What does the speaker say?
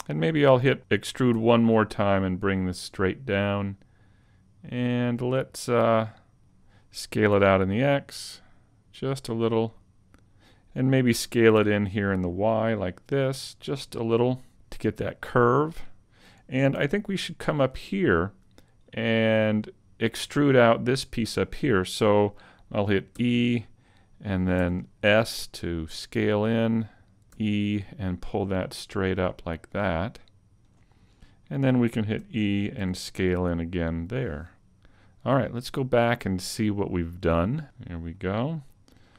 And maybe I'll hit extrude one more time and bring this straight down. And let's scale it out in the X just a little. And maybe scale it in here in the Y like this, just a little to get that curve. And I think we should come up here and extrude out this piece up here. So I'll hit E and then S to scale in, E, and pull that straight up like that. And then we can hit E and scale in again there. All right, let's go back and see what we've done. Here we go.